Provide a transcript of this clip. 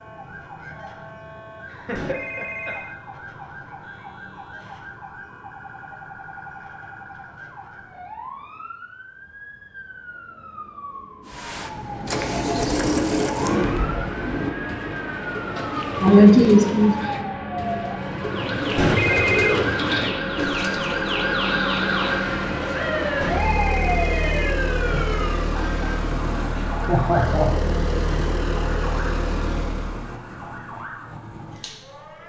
Allergy issues.